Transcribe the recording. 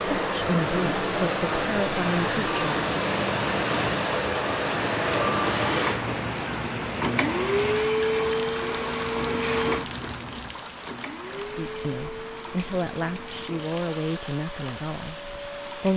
Indeed, it's a terrifying picture. Beats me, until at last she wore away to nothing at all.